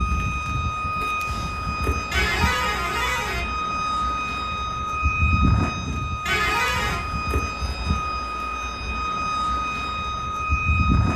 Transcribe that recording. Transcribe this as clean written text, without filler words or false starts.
(no speech)